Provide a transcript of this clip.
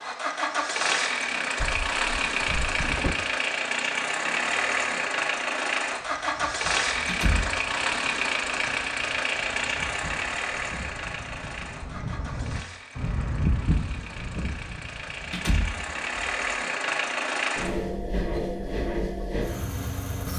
(no speech)